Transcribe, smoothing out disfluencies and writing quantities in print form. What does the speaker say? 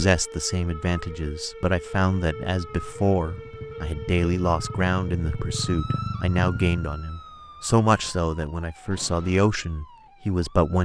possessed the same advantages, but I found that, as before, I had daily lost ground in the pursuit. I now gained on him. So much so that when I first saw the ocean, he was but 1